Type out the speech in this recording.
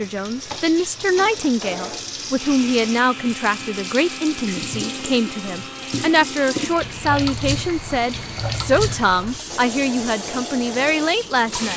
Jones than Mr. Nightingale, with whom he had now contracted a great intimacy, came to him, and after a short salutation said, "So, Tom, I hear you had company very late last night."